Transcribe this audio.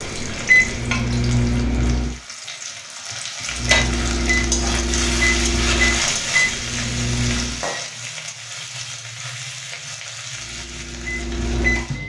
(no speech)